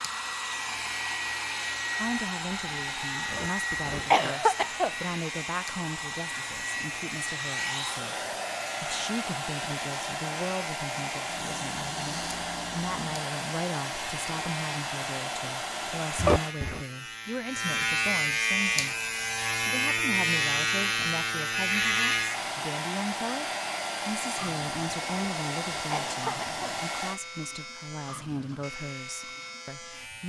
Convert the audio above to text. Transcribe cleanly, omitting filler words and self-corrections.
Trying to have interview with him, it must be got over first. But I may go back home to the justices and keep Mr. Hare also. If she can think me guilty, the world will think me guilty, isn't it? And that night I went right off to stop in Haddon for a day or two, till I saw my way clear. You were intimate with the Thorns, Swinton. Did they happen to have any relative, a nephew or cousin perhaps? A dandy young fellow? Mrs. Hare answered only by a look of gratitude, and clasped Mr. Carlyle's hand in both hers.